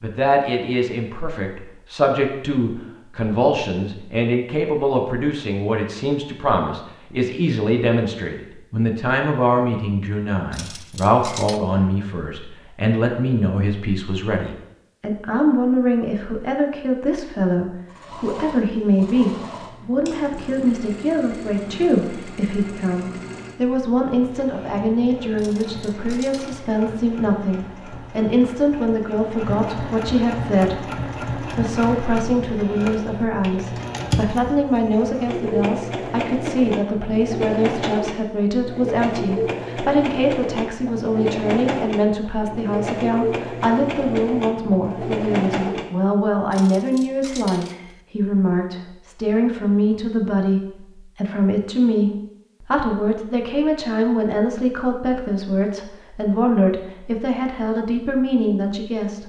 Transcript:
but that it is imperfect, subject to convulsions, and incapable of producing what it seems to promise, is easily demonstrated. When the time of our meeting drew nigh, Ralph called on me first, and let me know his piece was ready. And I'm wondering if whoever killed this fellow, whoever he may be, wouldn't have killed Mr. Gilverthwaite too, if he'd come. There was one instant of agony during which the previous suspense seemed nothing, an instant when the girl forgot what she had said, her soul pressing to the windows of her eyes. By flattening my nose against the glass, I could see that the place where those chaps had waited was empty, but in case the taxi was only turning and meant to pass the house again, I lit the room once more for reality. Well, I never knew his like, he remarked, staring from me to the body, and from it to me. Afterwards, there came a time when Annesley called back those words, and wondered if they had held a deeper meaning than she guessed.